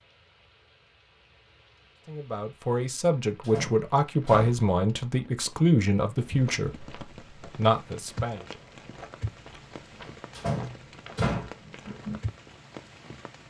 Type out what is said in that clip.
About for a subject which would occupy his mind to the exclusion of the future, not the spank.